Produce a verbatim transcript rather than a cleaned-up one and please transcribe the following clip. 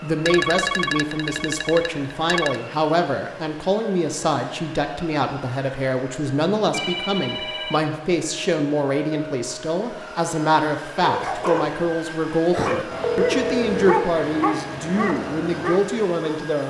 The maid rescued me from this misfortune, finally. However, on calling me aside, she decked me out with a head of hair, which was nonetheless becoming. My face shone more radiantly still, as a matter of fact, for my curls were golden. What should the injured parties do when the guilty run into their